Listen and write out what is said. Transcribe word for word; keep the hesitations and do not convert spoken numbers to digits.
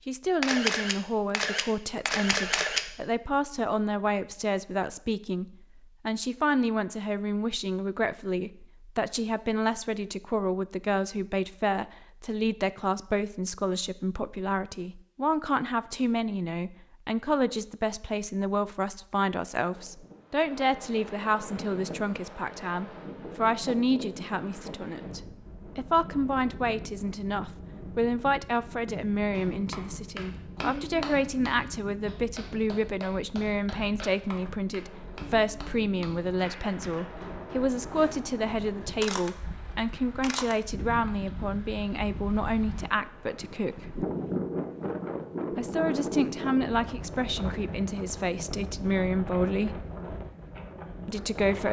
She still lingered in the hall as the quartet entered, but they passed her on their way upstairs without speaking, and she finally went to her room wishing, regretfully, that she had been less ready to quarrel with the girls who bade fair to lead their class both in scholarship and popularity. One can't have too many, you know, and college is the best place in the world for us to find ourselves. Don't dare to leave the house until this trunk is packed, Anne, for I shall need you to help me sit on it. If our combined weight isn't enough, we'll invite Elfreda and Miriam into the sitting. After decorating the actor with a bit of blue ribbon on which Miriam painstakingly printed First Premium with a lead pencil, he was escorted to the head of the table and congratulated roundly upon being able not only to act but to cook. I saw a distinct Hamlet-like expression creep into his face, stated Miriam boldly. Did to go for